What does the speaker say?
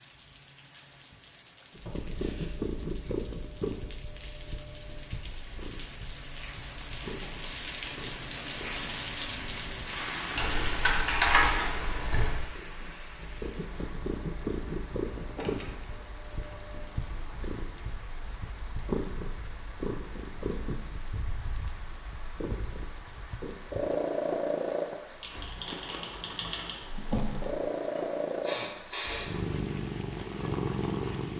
(no speech)